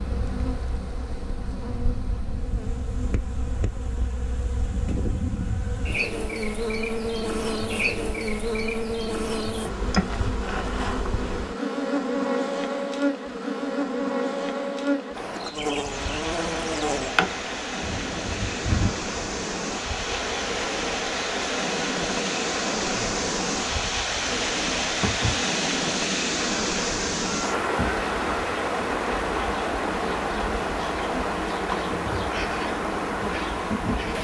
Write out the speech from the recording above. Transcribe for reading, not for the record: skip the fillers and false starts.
(no speech)